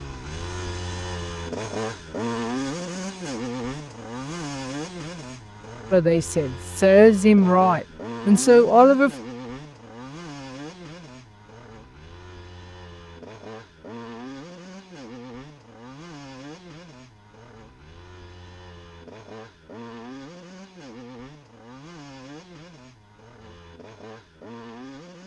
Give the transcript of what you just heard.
But they said, serves him right. And so Oliver...